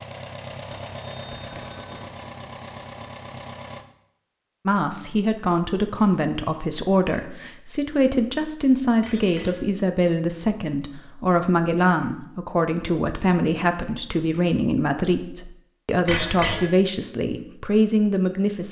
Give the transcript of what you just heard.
Mass he had gone to the convent of his order, situated just inside the gate of Isabel II, or of Magellan, according to what family happened to be reigning in Madrid. The others talked vivaciously, praising the magnificence